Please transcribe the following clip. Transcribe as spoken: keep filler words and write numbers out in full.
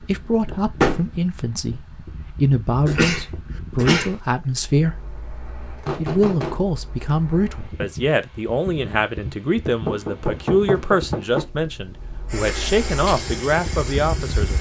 If brought up from infancy in a barbarous, brutal atmosphere, it will of course become brutal. As yet, the only inhabitant to greet them was the peculiar person just mentioned, who had shaken off the grasp of the officers